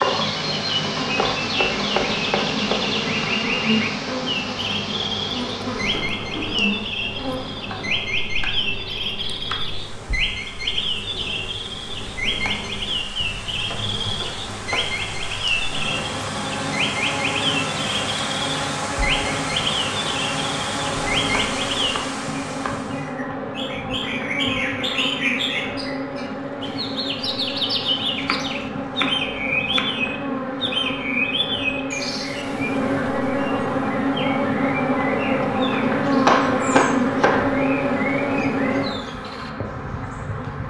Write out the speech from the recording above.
(no speech)